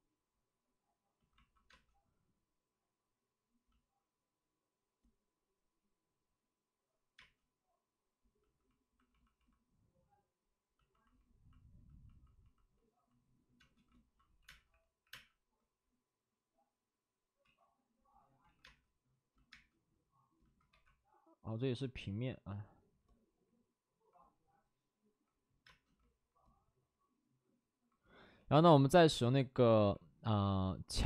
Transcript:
好，这也是平面啊。然后呢，我们再使用那个